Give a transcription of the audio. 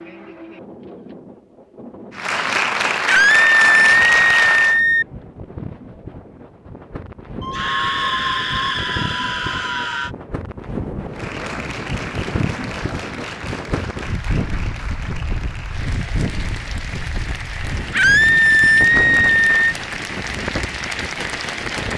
(no speech)